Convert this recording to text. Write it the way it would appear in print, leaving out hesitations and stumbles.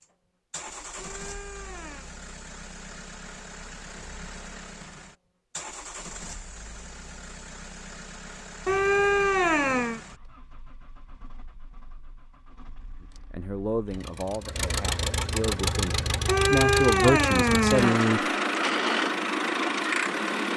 And her loathing of all that had happened filled within her natural virtues and suddenly